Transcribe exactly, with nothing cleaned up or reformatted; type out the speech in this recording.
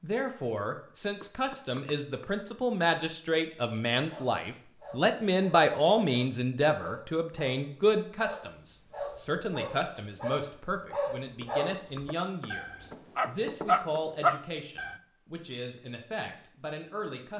Therefore, since custom is the principal magistrate of man's life, let men by all means endeavor to obtain good customs. Certainly custom is most perfect when it beginneth in young years; this we call education, which is, in effect, but an early custom.